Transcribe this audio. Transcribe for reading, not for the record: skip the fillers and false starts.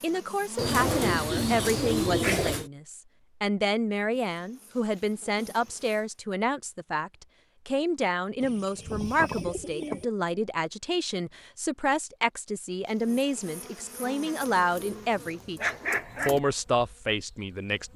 In the course of half an hour, everything was in readiness. And then Marianne, who had been sent upstairs to announce the fact, came down in a most remarkable state of delighted agitation, suppressed ecstasy, and amazement, exclaiming aloud in every feature. Former staff faced me the next